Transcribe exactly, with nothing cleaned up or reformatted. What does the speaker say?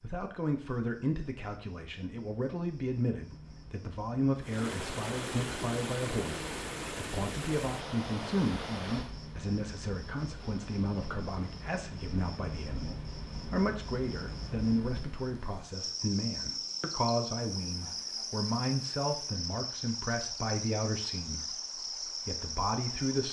Without going further into the calculation, it will readily be admitted that the volume of air inspired and expired by a horse, the quantity of oxygen consumed, and, as a necessary consequence, the amount of carbonic acid given out by the animal, are much greater than in the respiratory process in man. For cause, I ween, were mind self than marks impressed by the outer scene. Yet the body through the